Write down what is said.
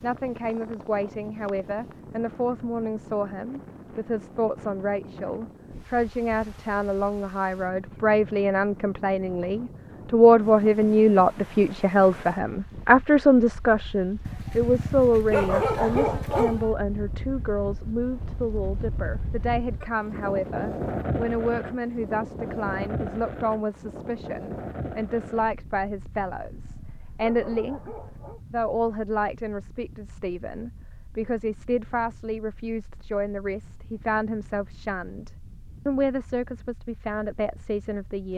Nothing came of his waiting, however, and the fourth morning saw him, with his thoughts on Rachel, trudging out of town along the high road, bravely and uncomplainingly, toward whatever new lot the future held for him. After some discussion, it was so arranged, and Mrs. Campbell and her 2 girls moved to the Little Dipper. The day had come, however, when a workman who thus declined was looked on with suspicion and disliked by his fellows, and at length, though all had liked and respected Stephen, because he steadfastly refused to join the rest, he found himself shunned. And where the circus was to be found at that season of the year